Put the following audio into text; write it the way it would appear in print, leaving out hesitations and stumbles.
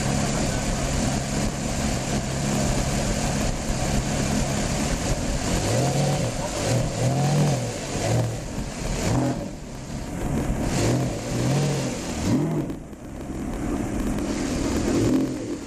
(no speech)